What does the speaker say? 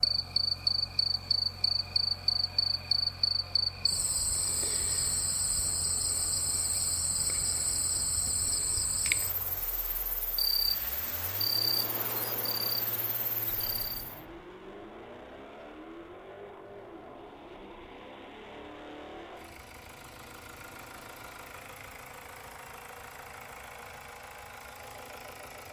(no speech)